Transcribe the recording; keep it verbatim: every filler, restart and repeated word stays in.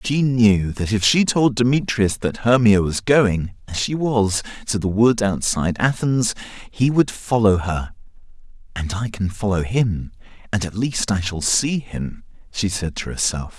She knew that if she told Demetrius that Hermia was going, as she was, to the wood outside Athens, he would follow her. "And I can follow him, and at least I shall see him," she said to herself.